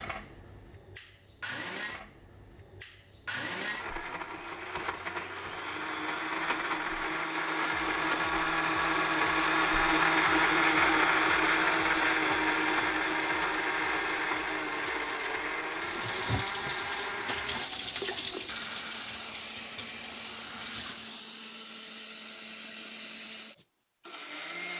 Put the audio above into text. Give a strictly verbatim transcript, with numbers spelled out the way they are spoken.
(no speech)